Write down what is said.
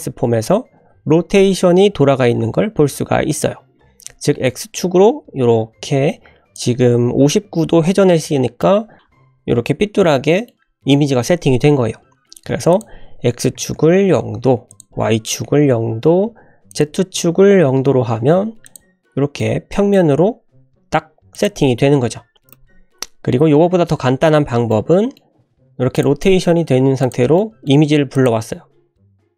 폼에서 로테이션이 돌아가 있는 걸 볼 수가 있어요. 즉 X축으로 이렇게 지금 59도 회전했으니까 이렇게 삐뚤하게 이미지가 세팅이 된 거예요. 그래서 X축을 0도, Y축을 0도, Z축을 0도로 하면 이렇게 평면으로 딱 세팅이 되는 거죠. 그리고 이거보다 더 간단한 방법은 이렇게 로테이션이 되는 상태로 이미지를 불러왔어요.